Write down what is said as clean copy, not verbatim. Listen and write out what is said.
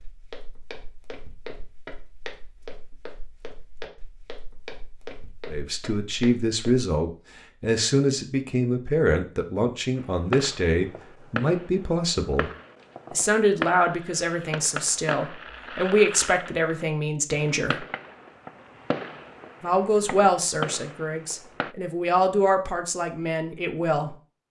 To achieve this result as soon as it became apparent that launching on this day might be possible. It sounded loud because everything's so still, and we expect that everything means danger. If all goes well, sir, said Griggs, and if we all do our parts like men, it will.